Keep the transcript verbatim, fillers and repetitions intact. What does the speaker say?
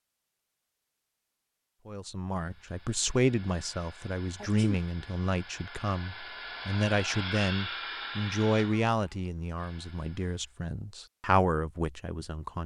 Toilsome march, I persuaded myself that I was dreaming until night should come, and that I should then enjoy reality in the arms of my dearest friends, power of which I was unconscious.